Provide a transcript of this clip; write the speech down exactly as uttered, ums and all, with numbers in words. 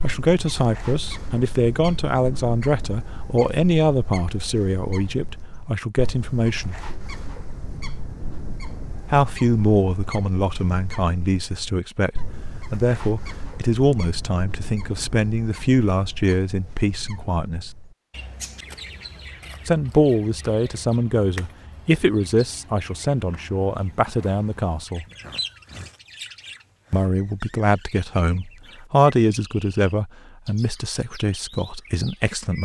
I shall go to Cyprus, and if they are gone to Alexandretta or any other part of Syria or Egypt, I shall get information. How few more of the common lot of mankind leads us to expect, and therefore it is almost time to think of spending the few last years in peace and quietness. Sent Ball this day to summon Goza. If it resists, I shall send on shore and batter down the castle. Murray will be glad to get home. Hardy is as good as ever, and Mister Secretary Scott is an excellent man.